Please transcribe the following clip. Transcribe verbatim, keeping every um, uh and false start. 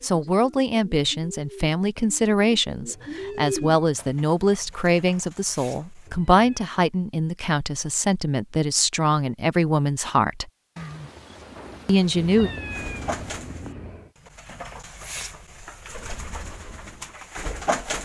So worldly ambitions and family considerations, as well as the noblest cravings of the soul, combine to heighten in the Countess a sentiment that is strong in every woman's heart: the ingenuity.